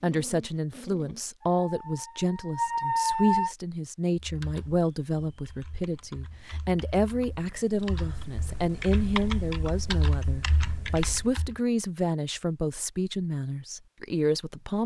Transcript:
Under such an influence, all that was gentlest and sweetest in his nature might well develop with rapidity, and every accidental roughness, and in him there was no other, by swift degrees vanish from both speech and manners. Ears with the palm